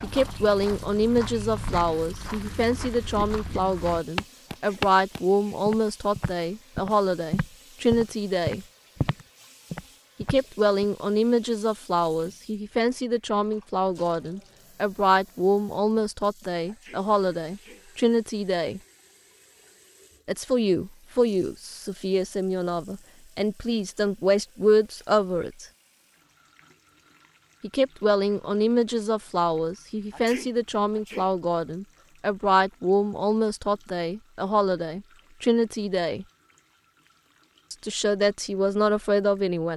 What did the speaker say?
He kept dwelling on images of flowers. He fancied a charming flower garden, a bright, warm, almost hot day, a holiday, Trinity Day. He kept dwelling on images of flowers. He fancied a charming flower garden, a bright, warm, almost hot day, a holiday, Trinity Day. It's for you, Sofia Semyonova, and please don't waste words over it. He kept dwelling on images of flowers. He fancied a charming flower garden, a bright, warm, almost hot day, a holiday, Trinity Day. To show that he was not afraid of anyone.